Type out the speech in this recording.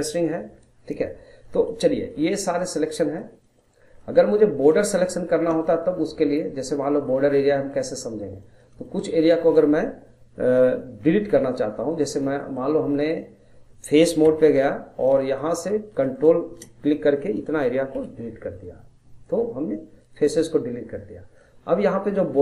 String है, ठीक है। तो चलिए ये सारे सिलेक्शन है। अगर मुझे बॉर्डर सिलेक्शन करना होता तब उसके लिए, जैसे मान लो बॉर्डर एरिया हम कैसे समझेंगे, तो कुछ एरिया को अगर मैं डिलीट करना चाहता हूं, जैसे मैं मान लो हमने फेस मोड पे गया और यहां से कंट्रोल क्लिक करके इतना एरिया को डिलीट कर दिया, तो हमने फेसेस को डिलीट कर दिया। अब यहाँ पे जो